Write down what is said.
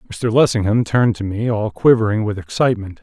Mr. Lessingham turned to me, all quivering with excitement.